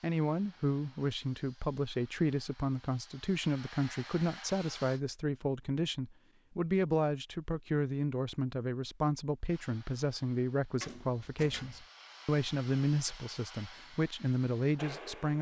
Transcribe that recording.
Anyone who, wishing to publish a treatise upon the constitution of the country, could not satisfy this threefold condition, would be obliged to procure the endorsement of a responsible patron possessing the requisite qualifications. The continuation of the municipal system, which, in the Middle Ages, sprang